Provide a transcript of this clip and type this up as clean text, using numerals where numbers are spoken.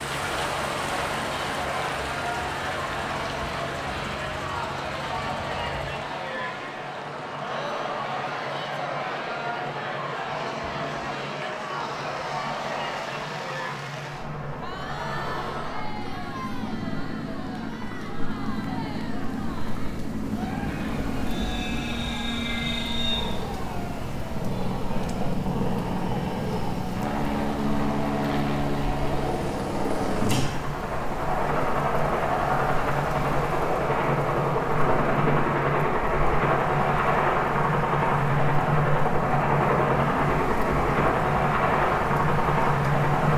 (no speech)